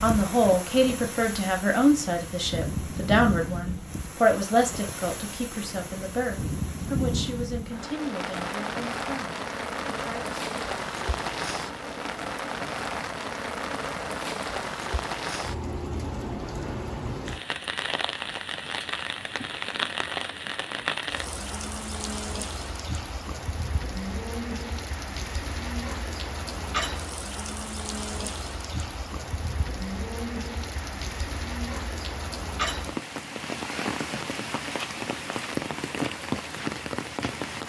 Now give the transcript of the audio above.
On the whole, Katy preferred to have her own side of the ship, the downward one, for it was less difficult to keep herself in the berth, from which she was in continual danger from the current.